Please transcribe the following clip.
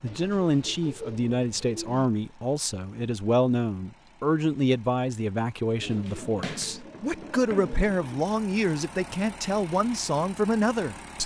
The General-in-Chief of the United States Army also, it is well known, urgently advised the evacuation of the forts. What good are a pair of long ears if they can't tell one song from another?